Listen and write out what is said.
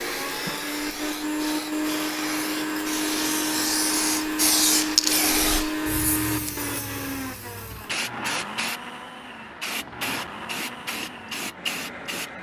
(no speech)